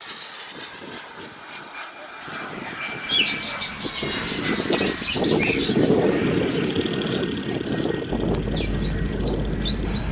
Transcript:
(no speech)